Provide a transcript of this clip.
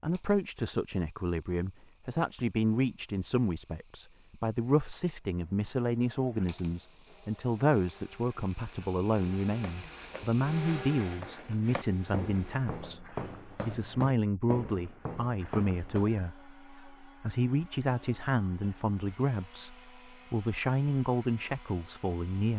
An approach to such an equilibrium has actually been reached in some respects by the rough sifting of miscellaneous organisms until those that were compatible alone remained. The man who deals in mittens and in taps is a smiling broadly, eye from ear to ear. As he reaches out his hand and fondly grabs, will the shining golden shekels falling near.